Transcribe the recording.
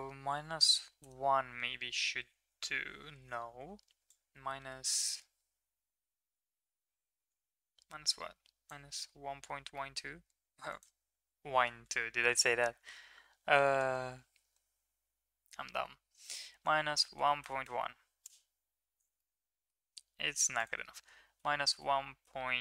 -1 maybe should do. No. Minus what? Minus 1.12? Wine 2, did I say that? I'm dumb. Minus 1.1. It's not good enough. Minus 1.